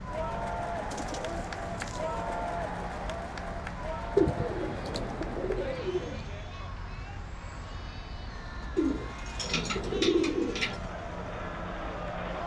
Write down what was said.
(no speech)